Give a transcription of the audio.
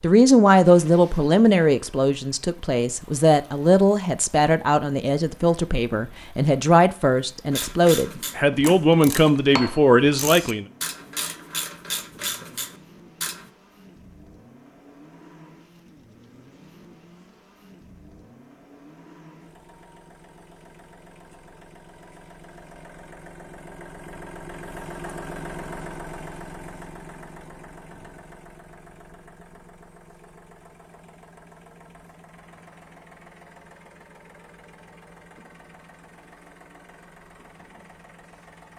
The reason why those little preliminary explosions took place was that a little had spattered out on the edge of the filter paper and had dried first and exploded. Had the old woman come the day before, it is likely.